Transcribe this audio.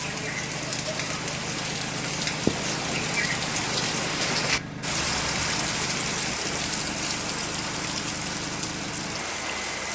(no speech)